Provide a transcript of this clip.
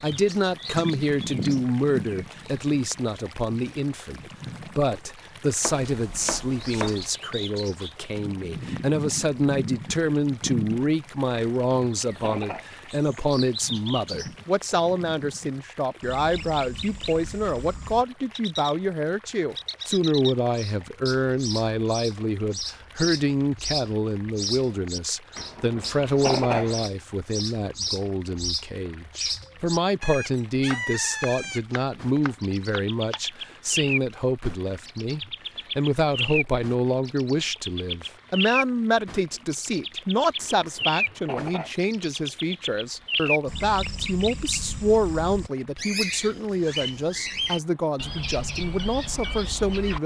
I did not come here to do murder, at least not upon the infant. But the sight of it sleeping in its cradle overcame me, and of a sudden I determined to wreak my wrongs upon it and upon its mother. What salamander singed off your eyebrows, you poisoner? What god did you bow your hair to? Sooner would I have earned my livelihood herding cattle in the wilderness than fret away my life within that golden cage. For my part, indeed, this thought did not move me very much, seeing that hope had left me, and without hope I no longer wished to live. A man meditates deceit, not satisfaction, when he changes his features. For all the facts, Eumolpus swore roundly that he would certainly avenge us, as the gods were just and would not suffer so many